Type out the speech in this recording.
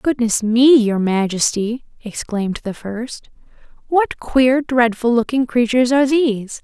"Goodness me, your majesty," exclaimed the first. "What queer, dreadful-looking creatures are these?